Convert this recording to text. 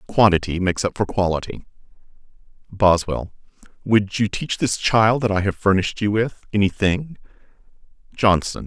Quantity makes up for quality. Boswell. Would you teach this child that I have furnished you with anything? Johnson.